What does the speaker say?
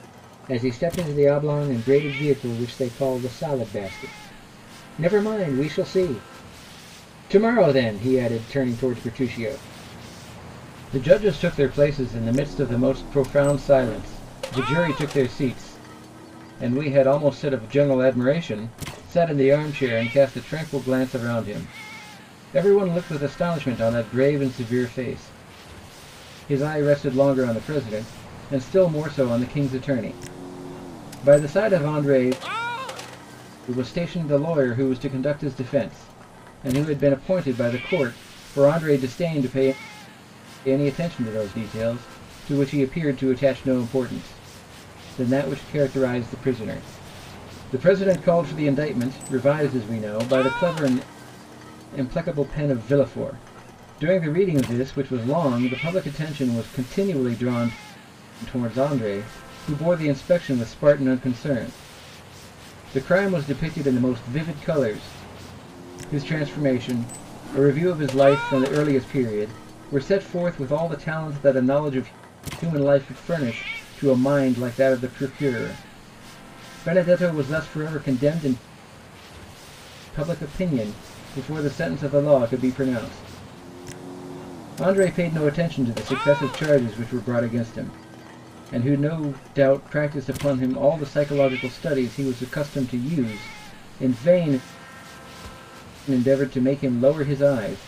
as he stepped into the oblong and braided vehicle which they called the salad basket. "Never mind, we shall see. Tomorrow, then," he added, turning towards Bertuccio. The judges took their places in the midst of the most profound silence. The jury took their seats, and we had almost said of general admiration, sat in the armchair and cast a tranquil glance around him. Everyone looked with astonishment on that grave and severe face. His eye rested longer on the president, and still more so on the king's attorney. By the side of André was stationed the lawyer who was to conduct his defense, and who had been appointed by the court, for André disdained to pay any attention to those details, to which he appeared to attach no importance, than that which characterized the prisoner. The president called for the indictment, revised, as we know, by the clever and implacable pen of Villefort. During the reading of this, which was long, the public attention was continually drawn towards André, who bore the inspection with Spartan unconcern. The crime was depicted in the most vivid colors. His transformation, a review of his life from the earliest period, were set forth with all the talent that a knowledge of human life could furnish to a mind like that of the procurer. Benedetto was thus forever condemned in public opinion before the sentence of the law could be pronounced. André paid no attention to the successive charges which were brought against him, and who no doubt practiced upon him all the psychological studies he was accustomed to use, in vain endeavored to make him lower his eyes,